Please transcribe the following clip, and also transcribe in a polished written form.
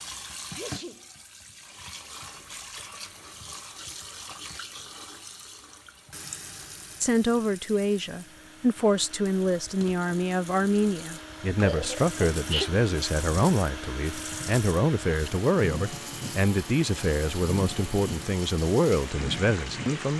Sent over to Asia and forced to enlist in the army of Armenia. It never struck her that Miss Vezus had her own life to lead and her own affairs to worry over, and that these affairs were the most important things in the world to Miss Vezus.